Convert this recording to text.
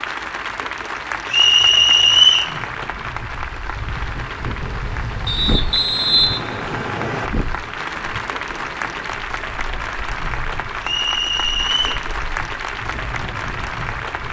(no speech)